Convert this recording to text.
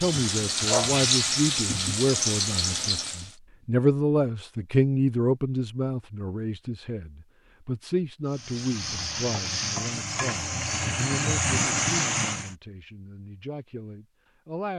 Tell me, therefore, why this weeping, and wherefore thine affliction? Nevertheless, the king neither opened his mouth nor raised his head, but ceased not to weep and cry with a loud cry, and lament with a deep lamentation, and ejaculate, Alas!